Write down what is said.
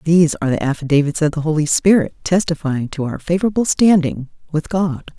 These are the affidavits of the Holy Spirit testifying to our favorable standing with God.